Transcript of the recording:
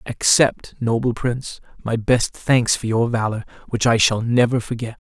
Accept, noble prince, my best thanks for your valor, which I shall never forget.